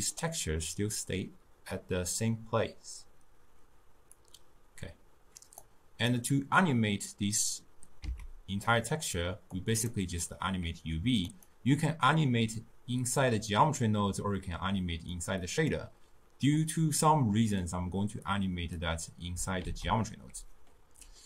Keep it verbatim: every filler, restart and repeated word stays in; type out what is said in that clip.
these textures still stay at the same place. Okay, and to animate this entire texture, we basically just animate U V. You can animate inside the geometry nodes, or you can animate inside the shader. Due to some reasons, I'm going to animate that inside the geometry nodes.